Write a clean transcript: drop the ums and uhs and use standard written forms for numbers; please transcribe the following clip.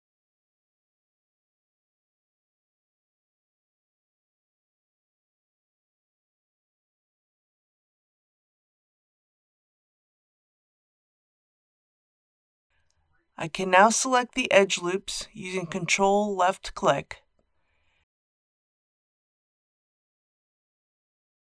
I can now select the edge loops using Control left click.